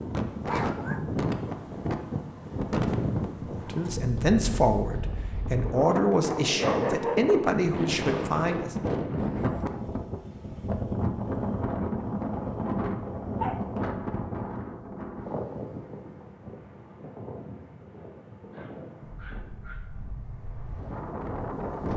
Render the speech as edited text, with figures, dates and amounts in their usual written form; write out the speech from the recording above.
And thenceforward an order was issued that anybody who should find